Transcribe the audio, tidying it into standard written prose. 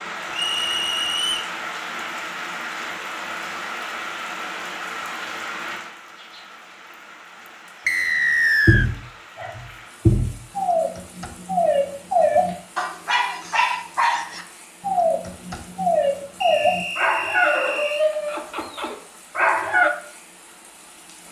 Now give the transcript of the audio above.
(no speech)